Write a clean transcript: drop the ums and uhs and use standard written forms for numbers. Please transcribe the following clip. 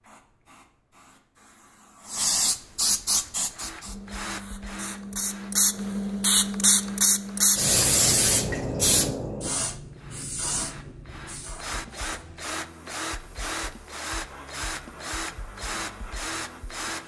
(no speech)